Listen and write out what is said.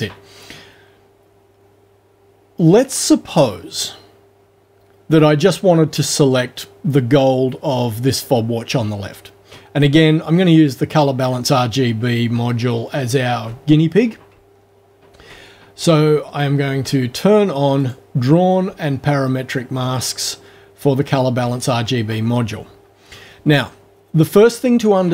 it. Let's suppose that I just wanted to select the gold of this fob watch on the left. And again, I'm going to use the Color Balance RGB module as our guinea pig. So I am going to turn on drawn and parametric masks for the Color Balance RGB module. Now, the first thing to understand